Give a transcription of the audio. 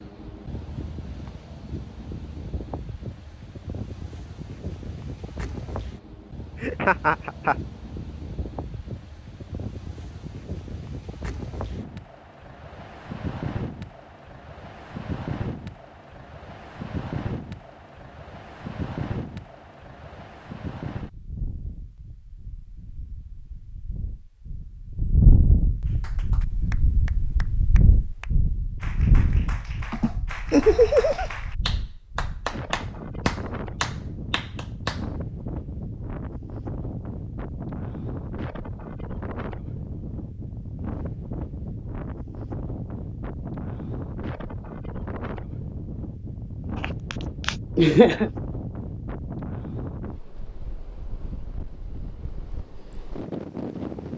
(no speech)